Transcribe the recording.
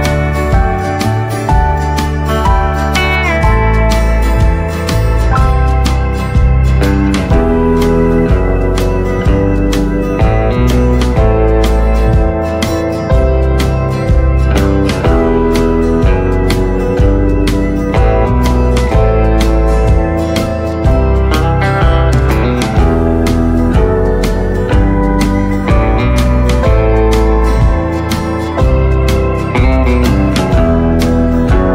(no speech)